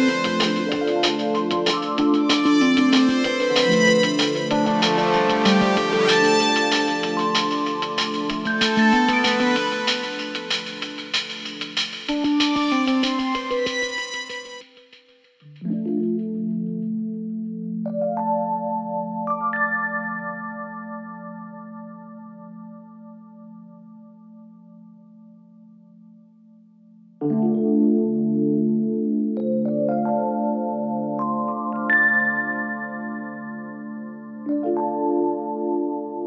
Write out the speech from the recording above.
(no speech)